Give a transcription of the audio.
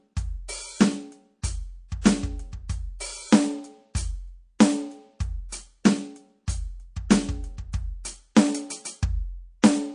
(no speech)